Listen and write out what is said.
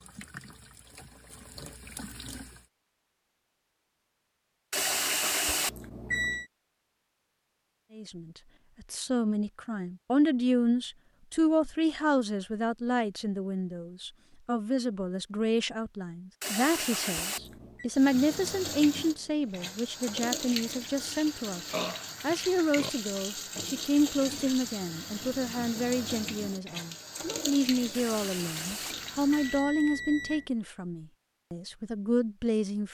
Amazement at so many crimes. On the dunes, 2 or 3 houses without lights in the windows are visible as greyish outlines. That, he says, is a magnificent ancient saber which the Japanese have just sent to us. As he arose to go, she came close to him again and put her hand very gently on his arm. "Don't leave me here all alone. How my darling has been taken from me." This with a good blazing